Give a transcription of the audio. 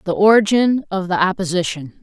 The origin of the opposition.